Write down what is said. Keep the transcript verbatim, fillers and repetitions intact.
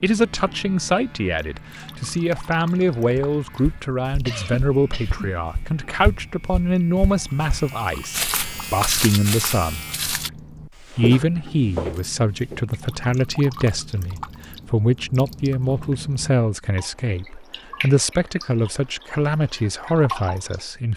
It is a touching sight, he added, to see a family of whales grouped around its venerable patriarch and couched upon an enormous mass of ice, basking in the sun. Even he was subject to the fatality of destiny, from which not the immortals themselves can escape, and the spectacle of such calamities horrifies us in